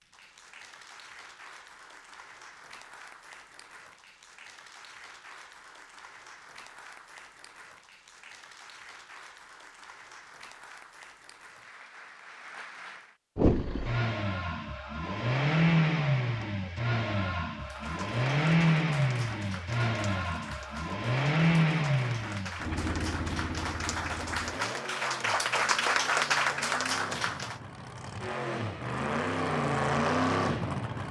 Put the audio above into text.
(no speech)